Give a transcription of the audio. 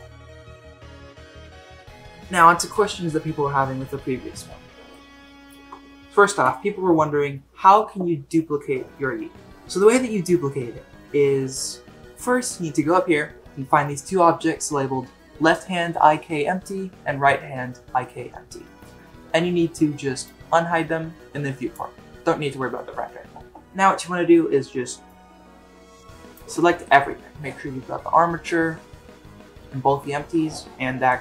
Now, on to questions that people were having with the previous one. First off, people were wondering, how can you duplicate your E? So the way that you duplicate it is, first you need to go up here and find these two objects labeled left hand IK empty and right hand IK empty. And you need to just unhide them in the viewport. Don't need to worry about the bracket. Now what you want to do is just select everything. Make sure you've got the armature and both the empties and the